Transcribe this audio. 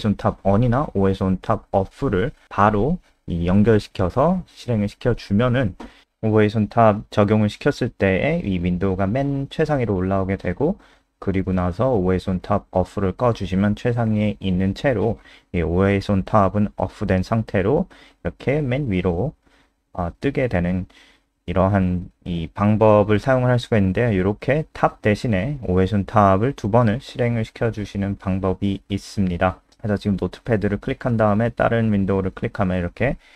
on top on이나 always on top of를 바로 연결시켜서 실행을 시켜주면은 always on top 적용을 시켰을 때에 이 윈도우가 맨 최상위로 올라오게 되고, 그리고 나서 always on top off를 꺼주시면 최상위에 있는 채로 이 always on top은 off 된 상태로 이렇게 맨 위로 뜨게 되는 이러한 이 방법을 사용을 할 수가 있는데요. 이렇게 탑 대신에 always on top을 2번을 실행을 시켜주시는 방법이 있습니다. 그래서 지금 노트패드를 클릭한 다음에 다른 윈도우를 클릭하면 이렇게